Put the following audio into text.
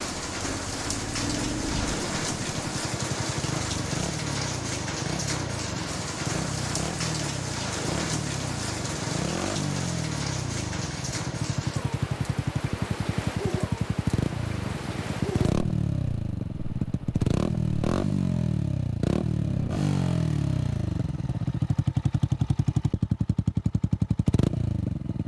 (no speech)